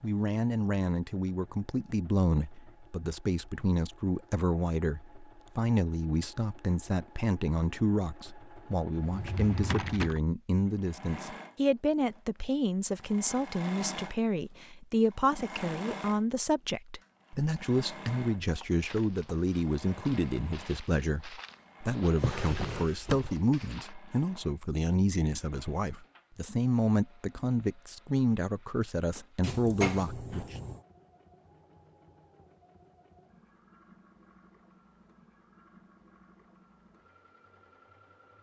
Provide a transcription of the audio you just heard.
We ran and ran until we were completely blown, but the space between us grew ever wider. Finally, we stopped and sat panting on 2 rocks, while we watched him disappear in the distance. He had been at the pains of consulting Mr. Perry, the apothecary, on the subject. The naturalist's angry gesture showed that the lady was included in his displeasure. That would have accounted for his stealthy movements, and also for the uneasiness of his wife. The same moment, the convict screamed out a curse at us and hurled a rock, which...